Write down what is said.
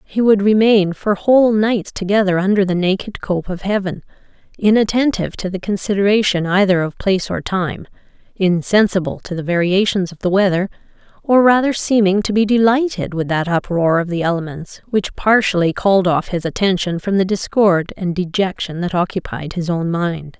He would remain for whole nights together under the naked cope of heaven, inattentive to the consideration either of place or time, insensible to the variations of the weather, or rather seeming to be delighted with that uproar of the elements, which partially called off his attention from the discord and dejection that occupied his own mind.